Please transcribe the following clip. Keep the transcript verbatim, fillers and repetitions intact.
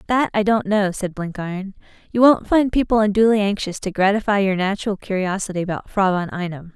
That I don't know, said Blinkiron. You won't find people unduly anxious to gratify your natural curiosity about Fra von Einem.